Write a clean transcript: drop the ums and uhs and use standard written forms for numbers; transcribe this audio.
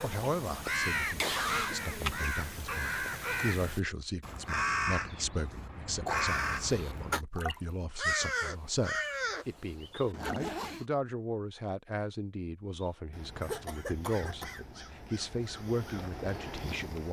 But however, said the king, stopping for the darkness, these are official secrets, not to be spoken, except as I would say among the parochial officers such as ourselves. It being a cold night, the Dodger wore his hat, as indeed was often his custom within Dorset, his face working with agitation the